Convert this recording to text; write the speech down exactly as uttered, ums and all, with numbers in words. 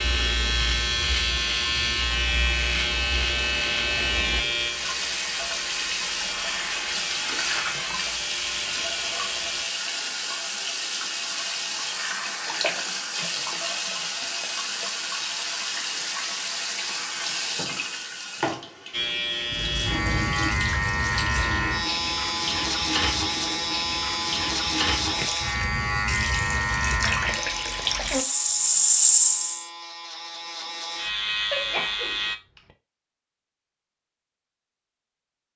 (no speech)